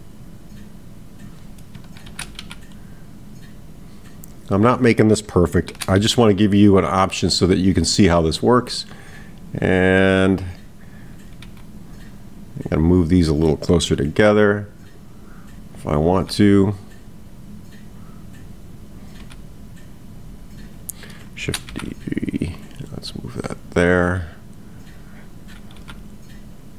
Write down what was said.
I'm not making this perfect. I just want to give you an option so that you can see how this works. And I'm going to move these a little closer together if I want to. Shift D, let's move that there.